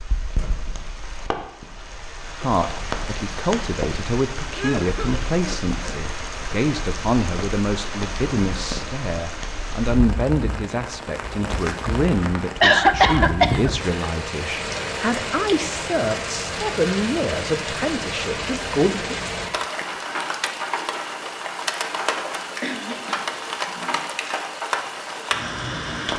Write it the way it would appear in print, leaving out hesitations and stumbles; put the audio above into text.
Heart that he cultivated her with peculiar complacency, gazed upon her with a most libidinous stare, and unbended his aspect into a grin that was truly Israelitish. Had I served 7 years apprenticeship with good...